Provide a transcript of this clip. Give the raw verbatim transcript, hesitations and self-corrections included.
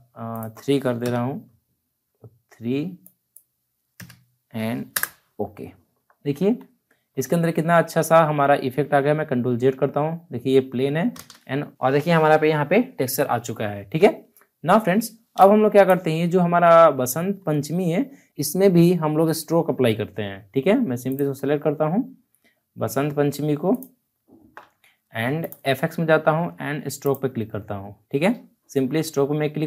Three कर दे रहा हूँ, थ्री एंड ओके। देखिए इसके अंदर कितना अच्छा सा हमारा इफेक्ट आ गया। मैं कंट्रोल जेड करता हूँ, देखिए ये प्लेन है एंड और देखिए हमारा पे यहाँ पे टेक्सचर आ चुका है। ठीक है ना फ्रेंड्स, अब हम लोग क्या करते हैं, जो हमारा बसंत पंचमी है इसमें भी हम लोग स्ट्रोक अप्लाई करते हैं। ठीक है, मैं सिंपली इसको सेलेक्ट करता हूँ बसंत पंचमी को एंड एफ एक्स में जाता हूँ एंड स्ट्रोक पे क्लिक करता हूँ। ठीक है, सिंपली स्ट्रोक में क्लिक